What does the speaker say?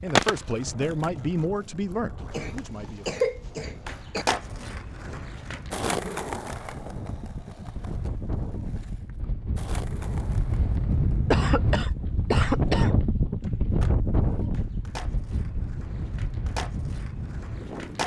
In the first place, there might be more to be learned, which might be